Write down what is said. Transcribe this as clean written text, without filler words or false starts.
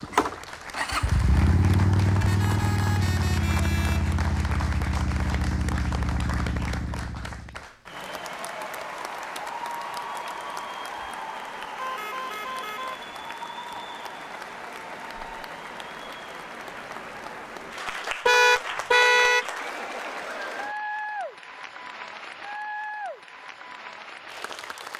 (no speech)